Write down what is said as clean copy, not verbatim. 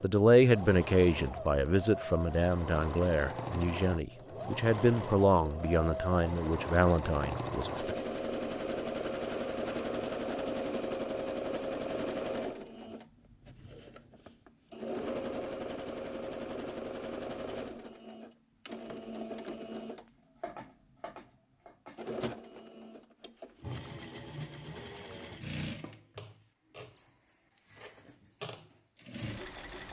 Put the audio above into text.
The delay had been occasioned by a visit from Madame Danglars and Eugenie, which had been prolonged beyond the time at which Valentine was expected.